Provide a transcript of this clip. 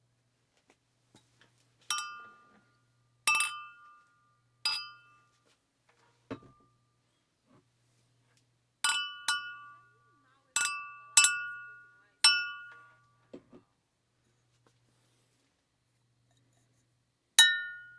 (no speech)